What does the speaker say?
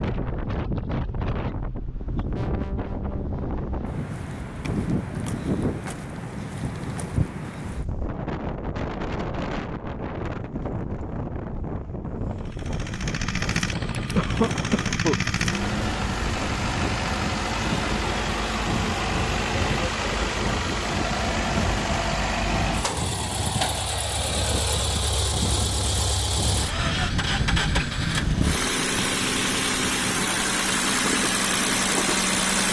(no speech)